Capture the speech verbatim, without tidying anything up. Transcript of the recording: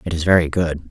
It is very good.